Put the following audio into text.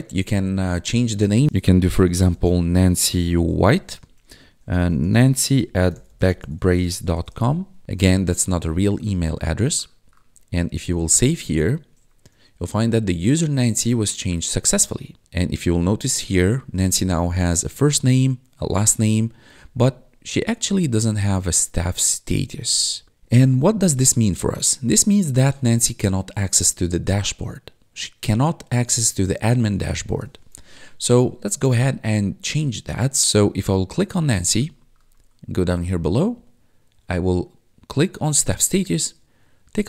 You can change the name. You can do, for example, Nancy White, nancy@beckbrace.com. Again, that's not a real email address. And if you will save here, you'll find that the user Nancy was changed successfully. And if you will notice here, Nancy now has a first name, a last name, but she actually doesn't have a staff status. And what does this mean for us? This means that Nancy cannot access to the dashboard. She cannot access to the admin dashboard. So let's go ahead and change that. So if I will click on Nancy, go down here below, I will click on staff status, take